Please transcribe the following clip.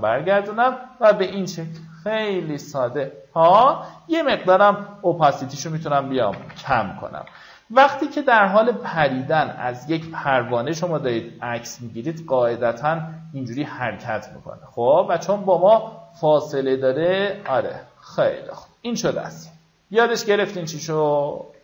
برگردونم و به این شکل خیلی ساده ها یه مقدارم اوپاسیتیشو میتونم بیام کم کنم. وقتی که در حال پریدن از یک پروانه شما دارید عکس میگیرید قاعدتاً اینجوری حرکت میکنه. خب و چون با ما فاصله داره خیلی خوب این شده است. یادش گرفتین چی شو؟